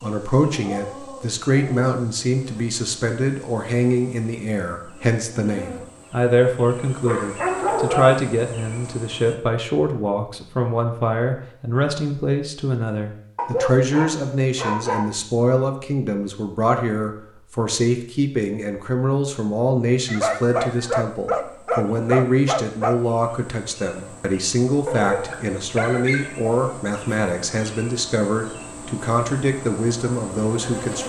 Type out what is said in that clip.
On approaching it, this great mountain seemed to be suspended or hanging in the air, hence the name. I therefore concluded to try to get him to the ship by short walks from one fire and resting place to another. The treasures of nations and the spoil of kingdoms were brought here for safekeeping, and criminals from all nations fled to this temple, for when they reached it, no law could touch them. But a single fact in astronomy or mathematics has been discovered to contradict the wisdom of those who construct